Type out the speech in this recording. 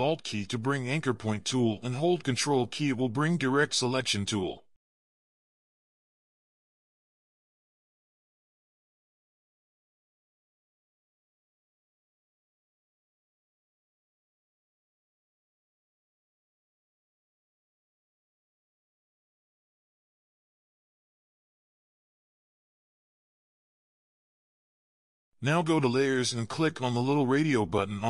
Alt key to bring anchor point tool and hold Control key will bring direct selection tool. Now go to Layers and click on the little radio button on